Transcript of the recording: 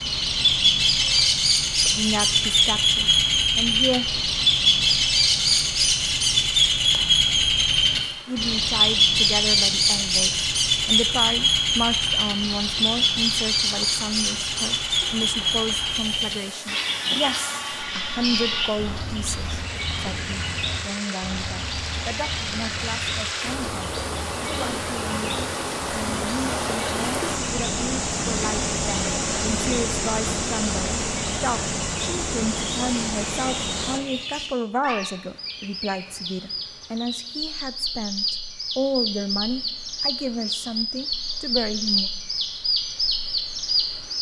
Clean up the structure. And here would be tied together by the elbow, and the part marched on once more in search of Alexander's heart and the supposed conflagration. Yes, 100 cold pieces, said he, throwing down the bag. But that did not last as long as the one who knew, and the minute from air would have used for life again, when Cyrus' voice trembled. Stop! She came to tell me herself only a couple of hours ago, replied Subida. And as he had spent all their money, I gave her something to bury him with.